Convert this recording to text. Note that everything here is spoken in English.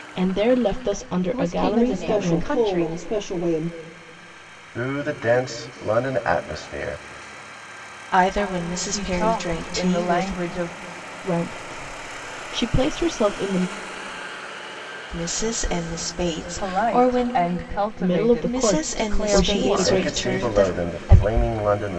and there left us under a gallery special country in a special way. Through the dense London atmosphere. Either when Mrs. Perry drank tea in the language of rank, she placed herself in the Mrs. and Miss Bates, or when and middle of the Mrs. and Miss Bates returned the flaming London